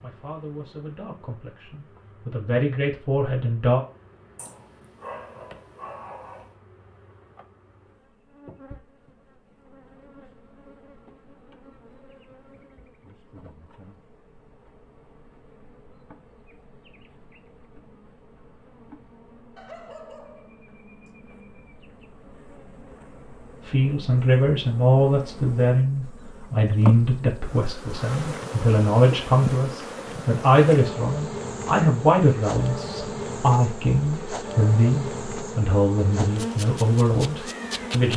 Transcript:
My father was of a dark complexion, with a very great forehead and dark... fields and rivers and all that stood therein. I dreamed that west was end, until a knowledge come to us that either is wrong. I have wider realms, I king, than thee, and hold them beneath no overlord.